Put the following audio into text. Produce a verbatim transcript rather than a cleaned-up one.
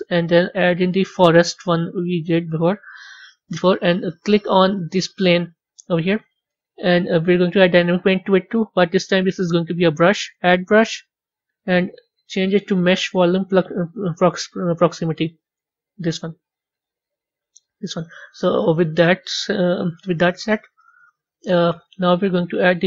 and then add in the forest one we did before before and uh, click on this plane over here, and uh, we're going to add dynamic paint to it too, but this time this is going to be a brush. Add brush and change it to mesh volume uh, prox uh, proximity, this one this one. So with that uh, with that set, uh, now we're going to add the